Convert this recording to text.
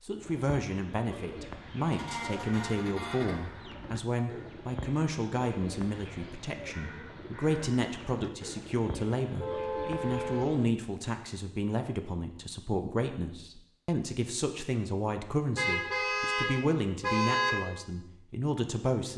Such reversion and benefit might take a material form, as when, by commercial guidance and military protection, a greater net product is secured to labour, even after all needful taxes have been levied upon it to support greatness. And to give such things a wide currency is to be willing to denaturalise them in order to boast